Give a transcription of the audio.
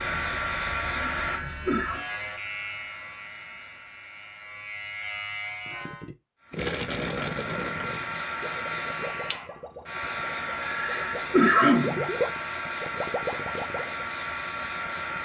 (no speech)